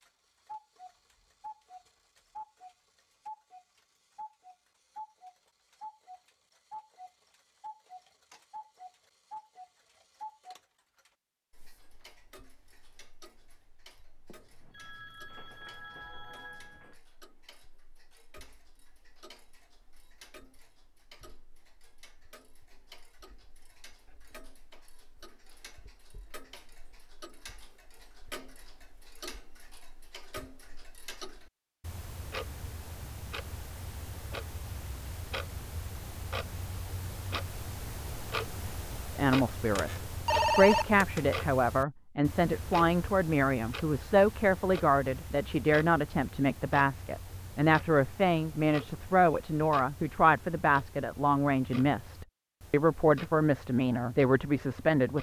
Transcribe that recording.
Animal spirit. Grace captured it, however, and sent it flying toward Miriam, who was so carefully guarded that she dared not attempt to make the basket, and after a feint managed to throw it to Nora, who tried for the basket at long range and missed. They reported for a misdemeanor. They were to be suspended with